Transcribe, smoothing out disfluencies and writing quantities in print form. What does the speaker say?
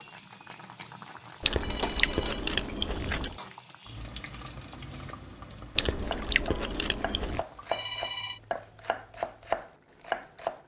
(no speech)